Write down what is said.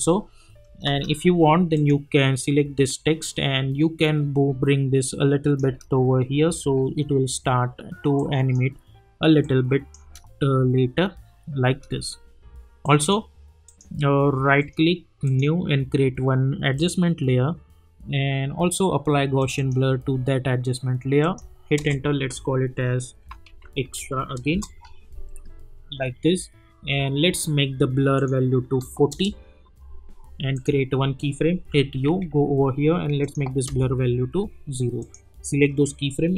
so. And if you want, then you can select this text and you can bring this a little bit over here, so it will start to animate a little bit later like this. Also right click new and create one adjustment layer, and also apply Gaussian blur to that adjustment layer. Hit enter. Let's call it as extra again like this, and let's make the blur value to 40 and create one keyframe. Hit U, go over here and let's make this blur value to 0. Select those keyframe